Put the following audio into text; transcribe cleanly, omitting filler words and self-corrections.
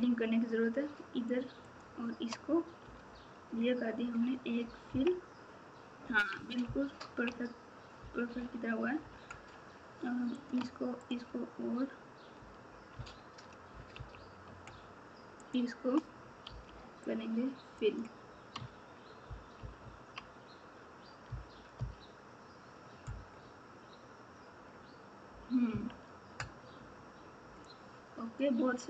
Filling करने की ज़रूरत है इधर, और इसको ये कर दी हमने एक फिल। हाँ बिल्कुल परफेक्ट की तरह हुआ है। अब हम इसको और इसको करेंगे फिल। ओके, बहुत